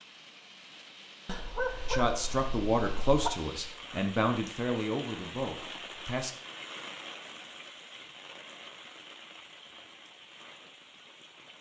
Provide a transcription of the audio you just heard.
Shot struck the water close to us and bounded fairly over the boat, past...